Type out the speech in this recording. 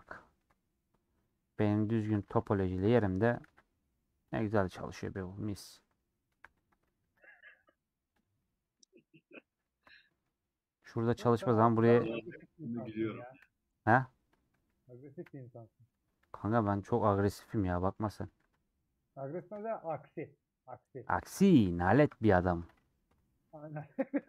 Bak. Benim düzgün topolojili yerimde ne güzel çalışıyor be bu. Mis. Şurada çalışma zaman buraya gidiyorum. He? Agresif bir insansın. Kanka ben çok agresifim ya, bakma sen. Agresif de aksi. Aksi nalet bir adam. Aynen.